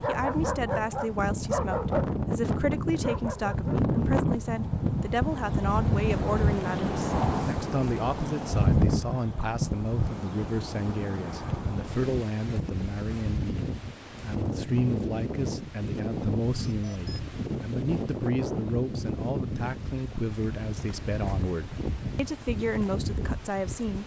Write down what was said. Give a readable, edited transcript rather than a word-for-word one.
He eyed me steadfastly whilst he smoked, as if critically taking stock of me, and presently said, "The devil hath an odd way of ordering matters." Next on the opposite side they saw and passed the mouth of the river Sangarius, and the fertile land of the Mariandyni, and the stream of Lycus, and the Anthemosian lake. And beneath the breeze the ropes and all the tackling quivered as they sped onward. It's a figure in most of the cuts I have seen,